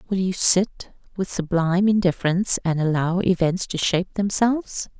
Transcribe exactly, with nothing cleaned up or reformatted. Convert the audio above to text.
Will you sit with sublime indifference and allow events to shape themselves?